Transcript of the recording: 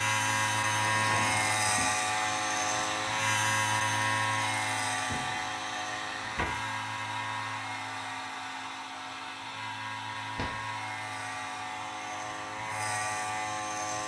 (no speech)